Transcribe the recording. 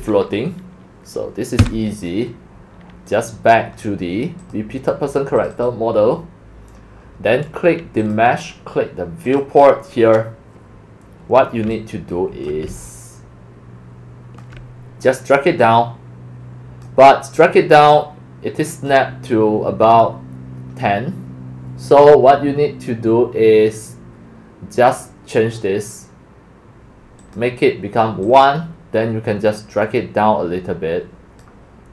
floating. So this is easy. Just back to the VP third person character model. Then click the mesh, click the viewport here. What you need to do is just drag it down. But drag it down, it is snapped to about 10. So what you need to do is just change this, make it become 1, then you can just drag it down a little bit.